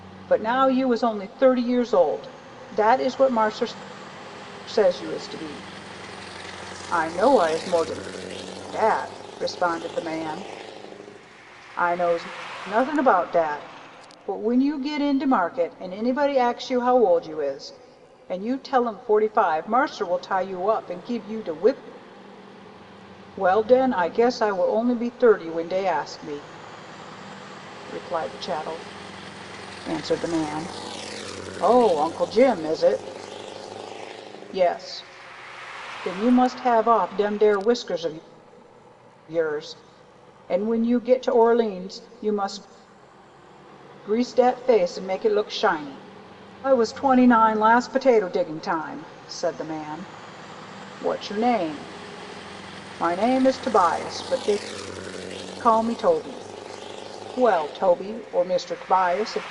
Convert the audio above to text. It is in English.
But now you is only 30 years old. Dat is what marser says you is to be." "I know I is more than dat," responded the man. "I knows nothing about dat. But when you get in de market and anybody asks you how old you is, and you tell 'em 45, marser will tie you up and give you de whip. Well, den, I guess I will only be 30 when dey ask me," replied the chattel. Answered the man. "Oh, Uncle Jim, is it?" "Yes." "Then you must have off dem dere whiskers of yours, and when you get to Orleans you must grease dat face and make it look shiny." "I was 29 last potato digging time," said the man. "What's your name?" "My name is Tobias, but they call me Toby." "Well, Toby, or Mr. Tobias, if